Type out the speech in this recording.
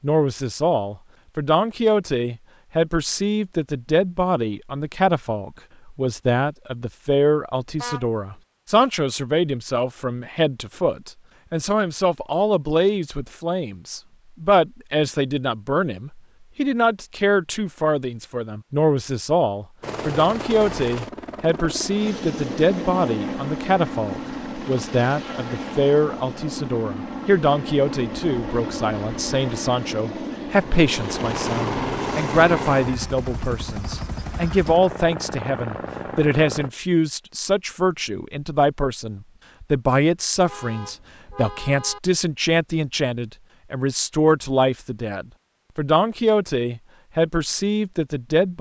Nor was this all, for Don Quixote had perceived that the dead body on the catafalque was that of the fair Altisidora. Sancho surveyed himself from head to foot, and saw himself all ablaze with flames, but as they did not burn him, he did not care 2 farthings for them. Nor was this all, for Don Quixote had perceived that the dead body on the catafalque was that of the fair Altisidora. Here Don Quixote too broke silence, saying to Sancho, "Have patience, my son, and gratify these noble persons, and give all thanks to heaven that it has infused such virtue into thy person, that by its sufferings thou canst disenchant the enchanted, and restore to life the dead." For Don Quixote had perceived that the dead